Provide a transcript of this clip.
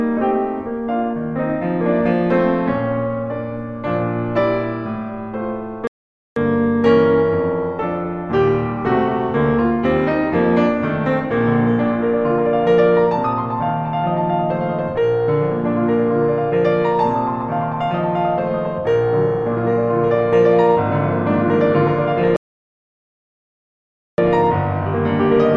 (no speech)